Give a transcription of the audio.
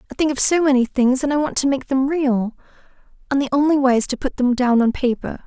I think of so many things and I want to make them real. And the only way is to put them down on paper.